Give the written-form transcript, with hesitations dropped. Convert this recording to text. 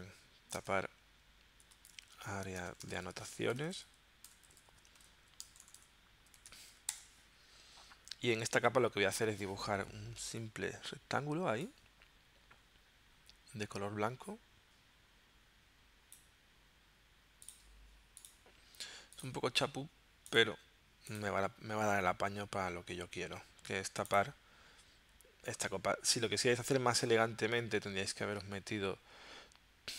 tapar área de anotaciones. Y en esta capa lo que voy a hacer es dibujar un simple rectángulo ahí, de color blanco. Es un poco chapú, pero me va a dar el apaño para lo que yo quiero, que es tapar esta copa. Si lo quisierais hacer más elegantemente, tendríais que haberos metido